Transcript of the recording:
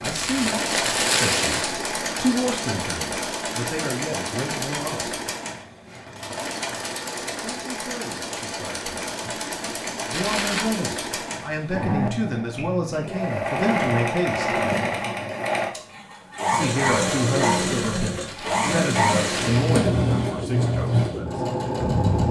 I've seen that statue 2 more times, but they are yet greatly off. They are my brothers. I am beckoning to them as well as I can, for them to make haste. See, here are 200 silver pins. That is enough, and more than enough for 6 jobs.